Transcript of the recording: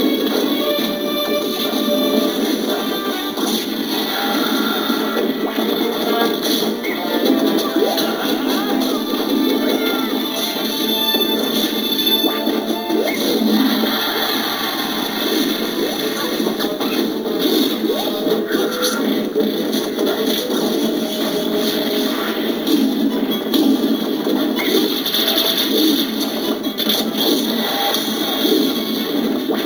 (no speech)